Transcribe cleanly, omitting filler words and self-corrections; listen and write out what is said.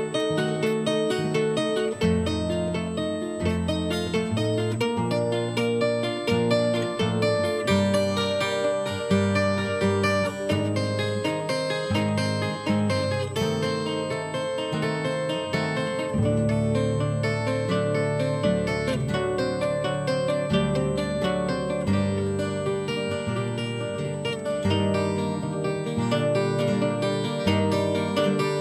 (no speech)